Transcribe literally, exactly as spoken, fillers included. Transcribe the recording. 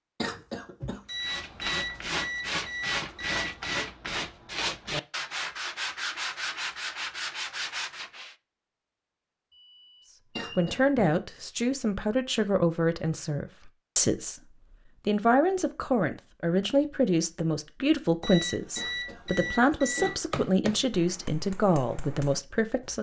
When turned out, strew some powdered sugar over it and serve. Quinces. The environs of Corinth originally produced the most beautiful quinces, but the plant was subsequently introduced into Gaul with the most perfect success.